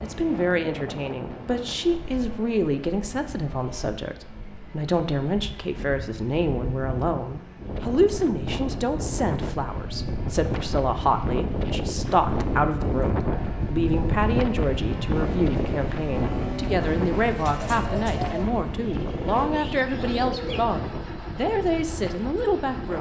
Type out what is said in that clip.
It's been very entertaining, but she is really getting sensitive on the subject. And I don't dare mention Kate Ferris's name when we're alone." "Hallucinations don't send flowers," said Priscilla hotly, and she stalked out of the room, leaving Patty and Georgie to review the campaign. Together in the Rehbock half the night, and more too, long after everybody else was gone. There they sit in the little back room,